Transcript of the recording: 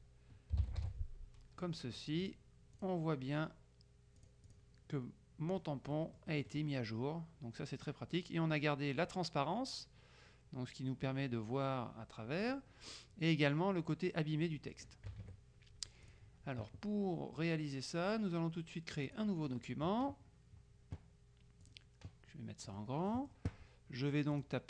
comme ceci. On voit bien que mon tampon a été mis à jour. Donc ça, c'est très pratique. Et on a gardé la transparence, donc ce qui nous permet de voir à travers, et également le côté abîmé du texte. Alors pour réaliser ça, nous allons tout de suite créer un nouveau document. Je vais mettre ça en grand. Je vais donc taper